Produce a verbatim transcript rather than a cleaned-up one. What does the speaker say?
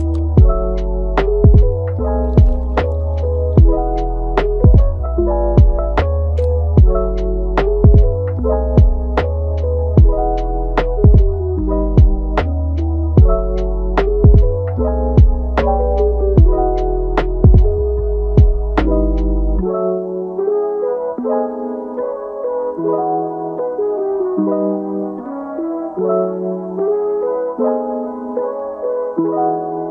(no speech)